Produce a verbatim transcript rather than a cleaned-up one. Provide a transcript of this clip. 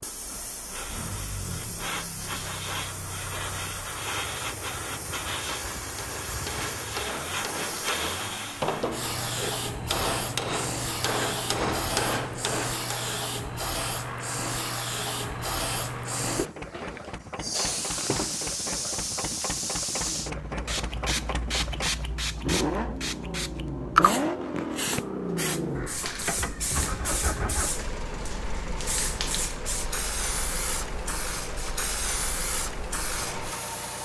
(no speech)